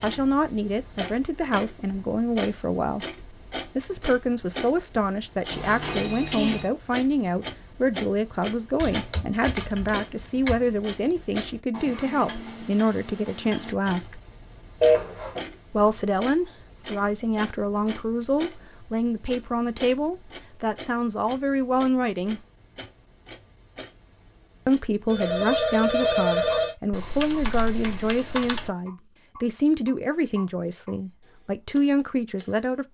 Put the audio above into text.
I shall not need it. I've rented the house, and I'm going away for a while." Mrs. Perkins was so astonished that she actually went home without finding out where Julia Cloud was going, and had to come back to see whether there was anything she could do to help, in order to get a chance to ask. "Well," said Ellen, rising after a long perusal, laying the paper on the table, "that sounds all very well in writing." Young people had rushed down to the car, and were pulling their guardian joyously inside. They seemed to do everything joyously, like two young creatures let out of